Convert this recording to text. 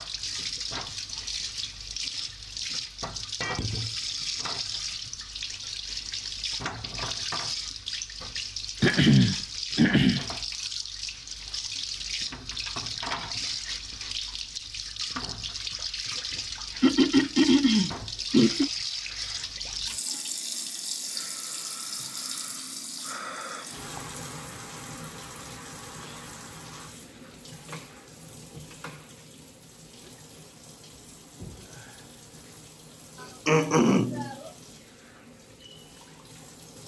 (no speech)